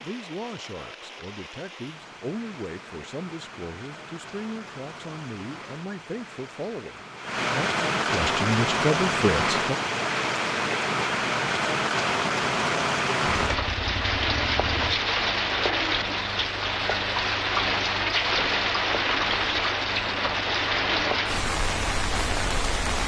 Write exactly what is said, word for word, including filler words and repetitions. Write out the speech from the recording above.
These law sharks, or detectives, only wait for some disclosure to spring their traps on me and my faithful follower. That's the question which troubled Fritz.